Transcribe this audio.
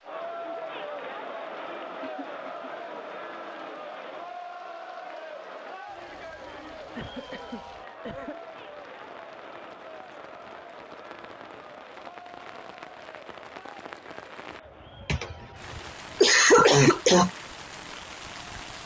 (no speech)